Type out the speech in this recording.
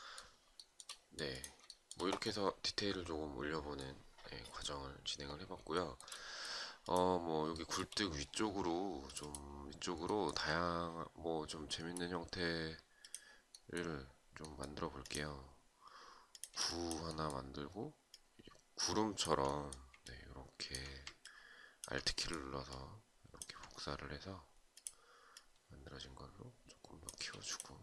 네, 뭐 이렇게 해서 디테일을 조금 올려보는 과정을 진행을 해봤고요. 뭐 여기 굴뚝 위쪽으로 다양한 뭐 좀 재밌는 형태를 좀 만들어 볼게요. 구 하나 만들고 구름처럼 이렇게 Alt키를 눌러서 이렇게 복사를 해서 만들어진 걸로 조금 더 키워주고,